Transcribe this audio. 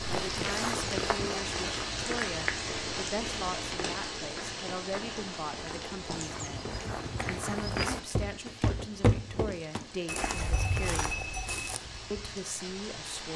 By the time speculators reached Victoria, the best lots in that place had already been bought by the company's men, and some of the substantial fortunes of Victoria date from this period. To the sea of